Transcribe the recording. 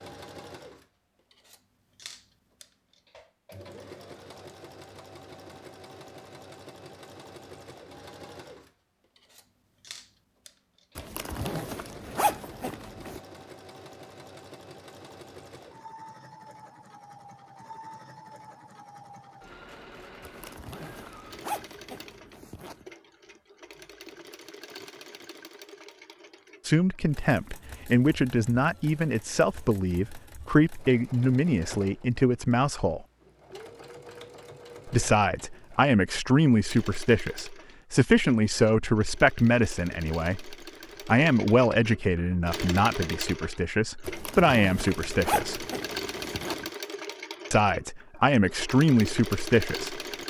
Assumed contempt, in which it does not even itself believe, creep ignominiously into its mouse hole. Besides, I am extremely superstitious, sufficiently so to respect medicine anyway. I am well educated enough not to be superstitious, but I am superstitious. Besides, I am extremely superstitious,